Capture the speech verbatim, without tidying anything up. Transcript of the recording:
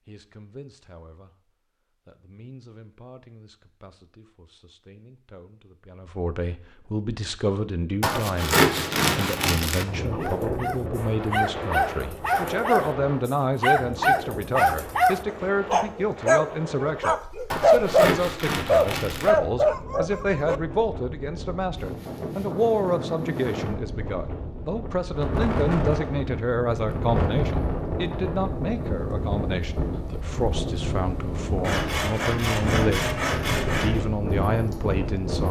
He is convinced, however, that the means of imparting this capacity for sustaining tone to the pianoforte will be discovered in due time, and that the invention probably will be made in this country. Whichever of them denies it and seeks to retire is declared to be guilty of insurrection. Citizens are stigmatized as rebels, as if they had revolted against a master, and a war of subjugation is begun. Though President Lincoln designated her as a combination, it did not make her a combination. That frost is found to have formed not only on the lid, but even on the iron plate inside.